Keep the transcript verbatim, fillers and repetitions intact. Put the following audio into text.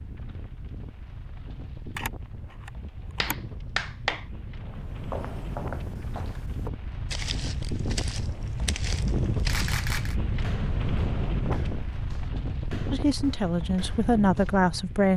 His intelligence with another glass of brandy.